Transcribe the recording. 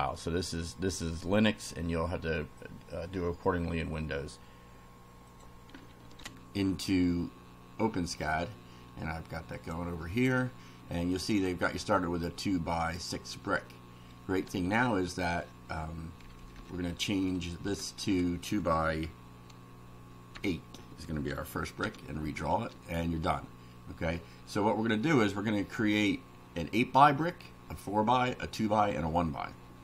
So this is Linux, and you'll have to do accordingly in Windows. Into OpenSCAD, and I've got that going over here, and you'll see they've got you started with a 2x6 brick. Great thing now is that we're going to change this to 2x8 is going to be our first brick, and redraw it, and you're done. Okay, so what we're going to do is we're going to create an 8x brick, a 4x, a 2x, and a 1x.